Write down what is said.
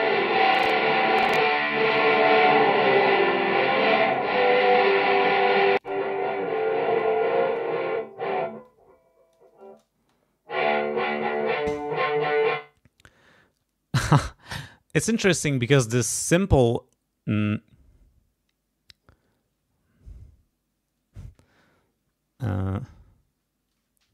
It's interesting because this simple